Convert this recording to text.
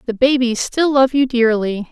The babies still love you dearly.